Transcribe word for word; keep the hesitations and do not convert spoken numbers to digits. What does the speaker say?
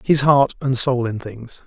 his heart and soul in things.